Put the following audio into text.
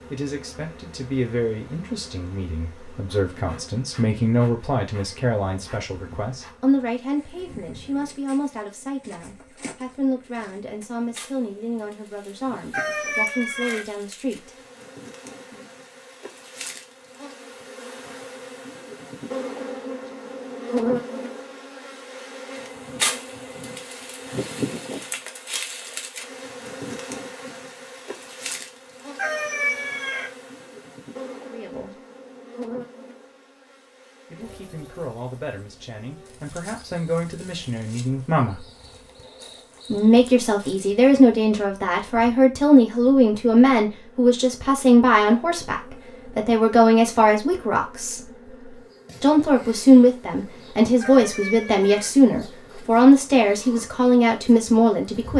"It is expected to be a very interesting meeting," observed Constance, making no reply to Miss Caroline's special request. "On the right-hand pavement. She must be almost out of sight now." Catherine looked round and saw Miss Tilney leaning on her brother's arm, walking slowly down the street. "It will keep him curl all the better, Miss Channing, and perhaps I'm going to the missionary meeting with Mamma." "Make yourself easy. There is no danger of that, for I heard Tilney hallooing to a man who was just passing by on horseback, that they were going as far as Wick Rocks. John Thorpe was soon with them, and his voice was with them yet sooner, for on the stairs he was calling out to Miss Morland to be quick.